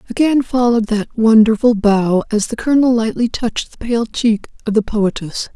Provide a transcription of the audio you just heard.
Again followed that wonderful bow as the colonel lightly touched the pale cheek of the poetess.